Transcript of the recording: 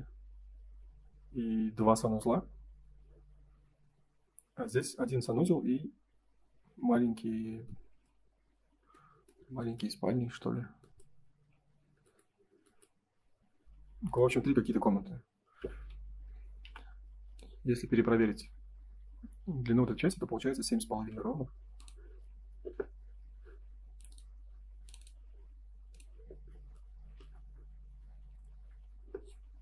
и 2 санузла. А здесь 1 санузел и маленькие спальни, что ли. В общем, 3 какие-то комнаты. Если перепроверить длину этой части, то получается 7,5 ровно.